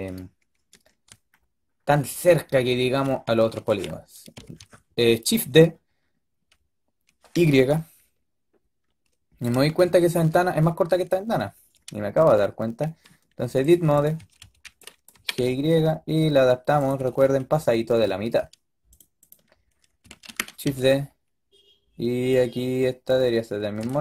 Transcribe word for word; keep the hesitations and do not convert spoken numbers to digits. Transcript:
eh, tan cerca que digamos a los otros polígonos. Eh, Shift D, Y, y me doy cuenta que esa ventana es más corta que esta ventana, y me acabo de dar cuenta. Entonces Edit Mode, G Y, y la adaptamos, recuerden, pasadito de la mitad. Shift D, y aquí esta debería ser del mismo